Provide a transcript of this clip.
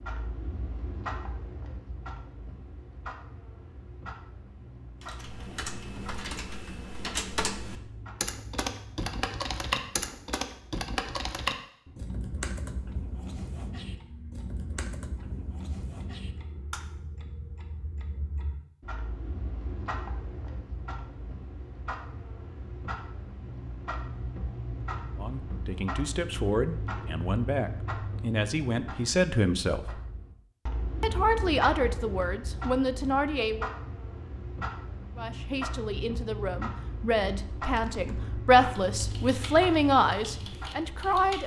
Taking 2 steps forward and 1 back. And as he went, he said to himself, He had hardly uttered the words when the Thénardier rushed hastily into the room, red, panting, breathless, with flaming eyes, and cried